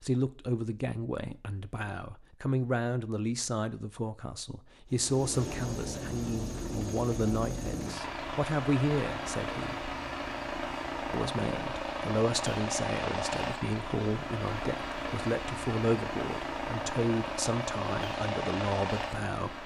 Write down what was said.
as he looked over the gangway and bow. Coming round on the lee side of the forecastle, he saw some canvas hanging on one of the knightheads. "What have we here?" said he. It was manned. The lower studding sail, instead of being hauled in on deck, was let to fall overboard and towed some time under the larboard bow.